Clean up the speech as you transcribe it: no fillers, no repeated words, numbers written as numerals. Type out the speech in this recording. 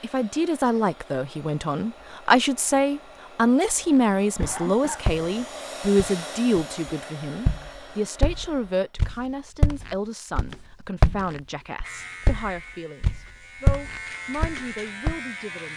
"If I did as I like, though," he went on, "I should say, unless he marries Miss Lois Cayley, who is a deal too good for him, the estate shall revert to Kynaston's eldest son, a confounded jackass, for higher feelings. Though, mind you, they will be dividends